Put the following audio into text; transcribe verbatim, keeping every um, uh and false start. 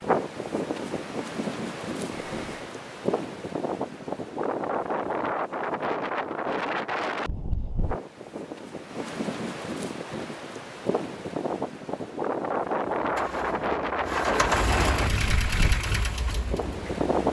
(no speech)